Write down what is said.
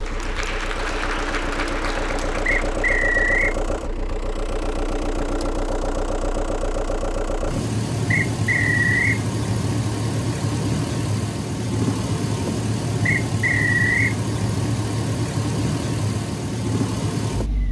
(no speech)